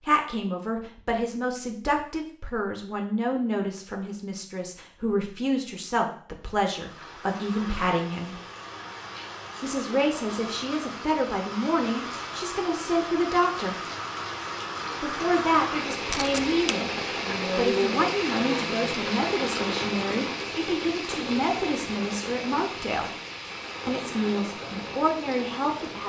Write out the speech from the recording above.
Cat came over, but his most seductive purrs won no notice from his mistress, who refused herself the pleasure of even patting him. "Mrs. Ray says if she isn't better by the morning, she's going to send for the doctor. Before that they're just playing weasel. But if you want your money to go to a Methodist missionary, you can give it to the Methodist minister at Markdale. And it's meals and ordinary healthy